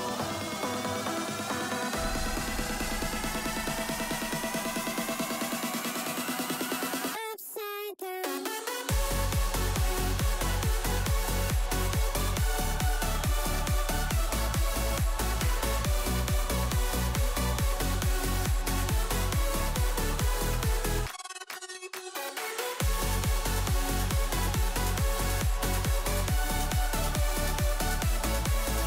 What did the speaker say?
(no speech)